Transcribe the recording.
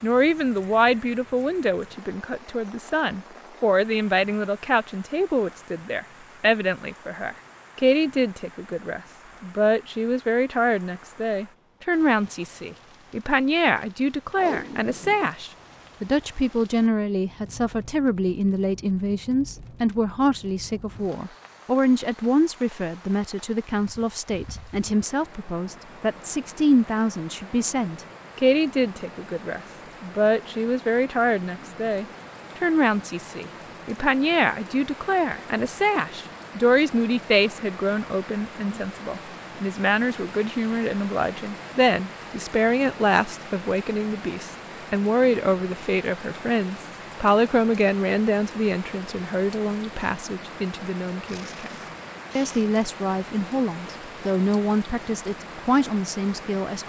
nor even the wide, beautiful window which had been cut toward the sun, or the inviting little couch and table which stood there, evidently for her. Katy did take a good rest, but she was very tired next day. Turn round, Cece. A panier, I do declare, and a sash. The Dutch people generally had suffered terribly in the late invasions, and were heartily sick of war. Orange at once referred the matter to the Council of State, and himself proposed that 16,000 should be sent. Katy did take a good rest, but she was very tired next day. Turn round, Cece. A panier, I do declare, and a sash. Dorry's moody face had grown open and sensible, and his manners were good-humoured and obliging. Then, despairing at last of wakening the beast, and worried over the fate of her friends, Polychrome again ran down to the entrance and hurried along the passage into the Gnome King's camp. Scarcely less rife in Holland, though no one practiced it quite on the same scale as